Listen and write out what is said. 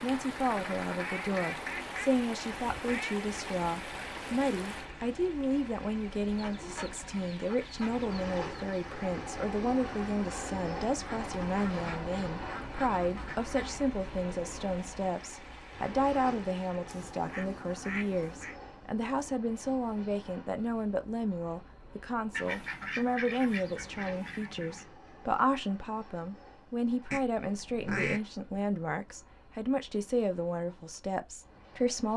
Nancy followed her out of the door, saying as she thought Gertrude a squaw, "Muddy, I do believe that when you're getting on to 16, the rich nobleman or the fairy prince, or the wonderful youngest son, does cross your mind now and then." Pride, of such simple things as stone steps, had died out of the Hamilton stock in the course of years, and the house had been so long vacant that no one but Lemuel, the consul, remembered any of its charming features. But Ossian Popham, when he pried up and straightened the ancient landmarks, had much to say of the wonderful steps. For small